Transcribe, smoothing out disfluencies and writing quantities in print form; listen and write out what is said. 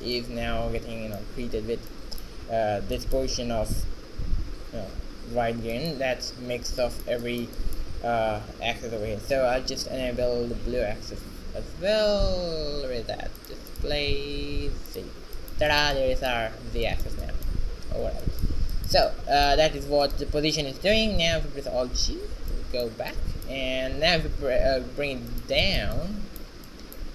is now getting created with this portion of right gain that makes off every axis over here. So I'll just enable the blue axis as well. Where is that? Display Z. Ta-da! There is our Z axis now. Alright. So that is what the position is doing. Now if we press Alt G, go back, and now if we bring it down,